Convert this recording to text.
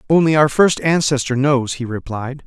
"Only our first ancestor knows," he replied.